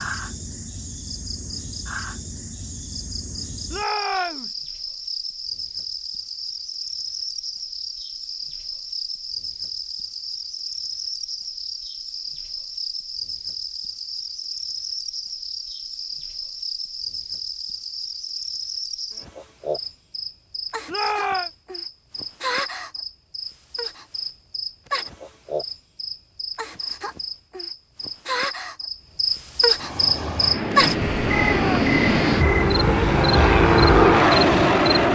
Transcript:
Load!